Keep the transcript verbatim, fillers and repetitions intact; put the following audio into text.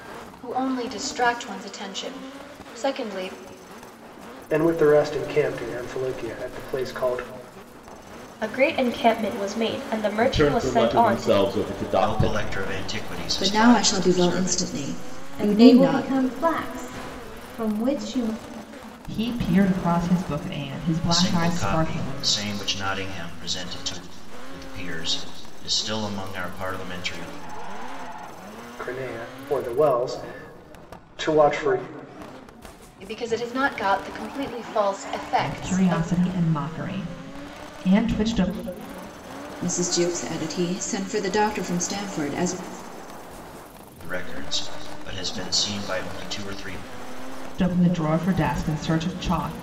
who only distract one's attention. Secondly, and with the rest encamped in Amphilochia at the place called. A great encampment was made, and the merchant was sent on to the collector of antiquities. But now I shall do well instantly. And they will become flax, from which you. He peered across his book at Anne, his black eyes sparkling. The same which Nottingham presented to the peers is still among our parliamentary. Cranea, or the Wells, to watch for. Because it has not got the completely false effects. Curiosity and mockery. Anne twitched up. Missus Jukes, added he, sent for the doctor from Stamford as records, but has been seen by only two or three. Opened the drawer of her desk in search of chalk